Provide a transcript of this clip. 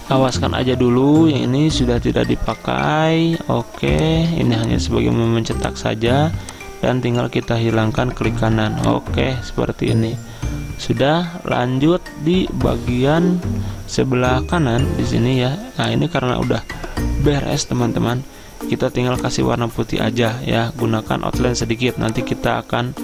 Awaskan aja dulu, yang ini sudah tidak dipakai. Oke, ini hanya sebagai mencetak saja, dan tinggal kita hilangkan klik kanan. Oke, seperti ini. Sudah, lanjut di bagian sebelah kanan di sini ya. Nah, ini karena udah beres teman-teman, kita tinggal kasih warna putih aja ya, gunakan outline sedikit. Nanti kita akan